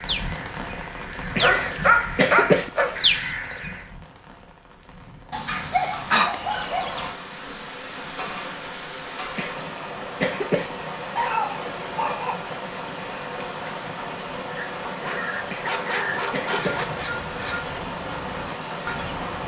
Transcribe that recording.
(no speech)